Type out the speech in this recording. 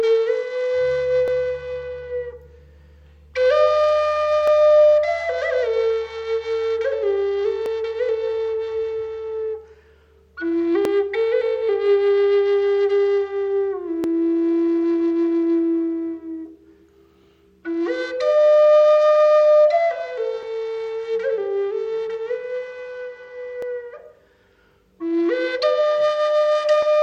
(no speech)